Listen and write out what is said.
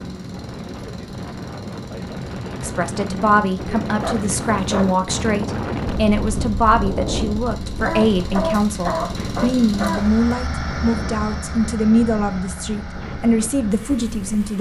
Expressed it to Bobby, come up to the scratch and walk straight. And it was to Bobby that she looked for aid and counsel. We, in the moonlight, moved out into the middle of the street and received the fugitives into